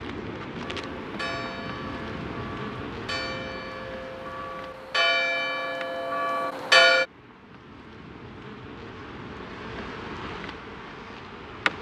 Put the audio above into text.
(no speech)